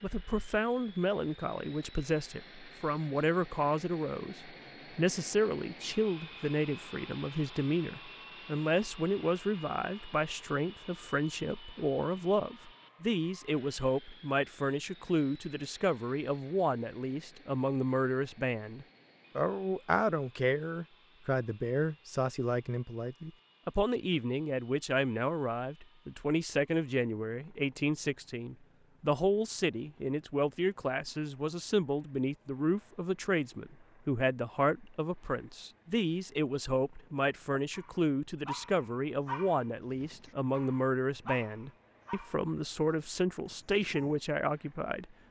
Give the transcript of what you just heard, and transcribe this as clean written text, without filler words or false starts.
with a profound melancholy which possessed him, from whatever cause it arose, necessarily chilled the native freedom of his demeanor, unless when it was revived by strength of friendship or of love. These, it was hoped, might furnish a clue to the discovery of one, at least, among the murderous band. "Oh, I don't care," cried the bear, saucy-like and impolitely. Upon the evening at which I am now arrived, the 22nd of January, 1816, the whole city, in its wealthier classes, was assembled beneath the roof of a tradesman who had the heart of a prince. These, it was hoped, might furnish a clue to the discovery of one, at least, among the murderous band. From the sort of central station which I occupied,